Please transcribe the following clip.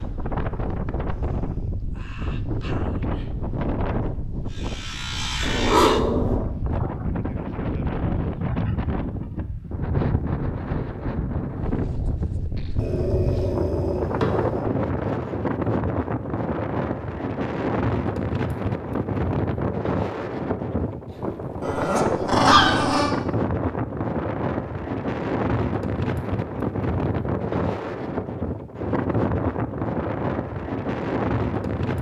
(no speech)